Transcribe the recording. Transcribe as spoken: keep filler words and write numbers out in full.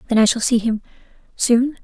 Then I shall see him soon?